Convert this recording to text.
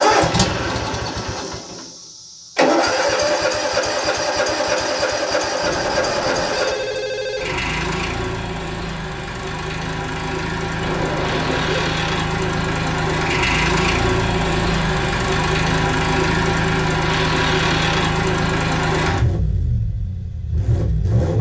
(no speech)